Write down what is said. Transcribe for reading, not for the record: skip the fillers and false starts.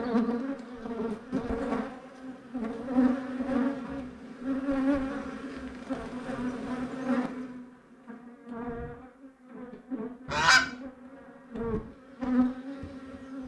(no speech)